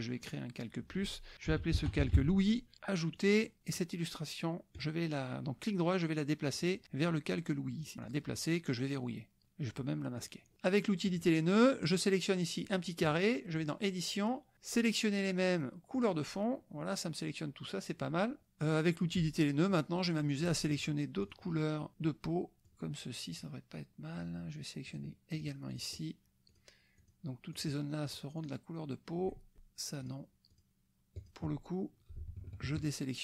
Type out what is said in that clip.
Je vais créer un calque plus. Je vais appeler ce calque Louis, ajouter, et cette illustration, je vais donc clic droit, je vais la déplacer vers le calque Louis ici. Voilà, déplacer, que je vais verrouiller. Je peux même la masquer. Avec l'outil éditer les nœuds, je sélectionne ici un petit carré, je vais dans édition, sélectionner les mêmes couleurs de fond, voilà, ça me sélectionne tout ça, c'est pas mal. Avec l'outil éditer les nœuds, maintenant je vais m'amuser à sélectionner d'autres couleurs de peau, comme ceci, ça devrait pas être mal. Je vais sélectionner également ici. Donc toutes ces zones-là seront de la couleur de peau, ça non. Pour le coup, je désélectionne.